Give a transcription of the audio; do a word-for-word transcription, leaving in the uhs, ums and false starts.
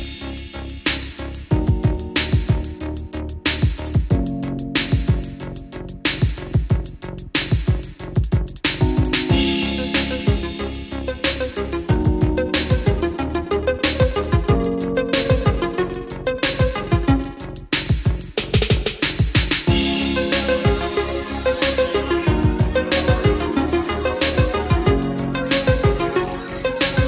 (no speech)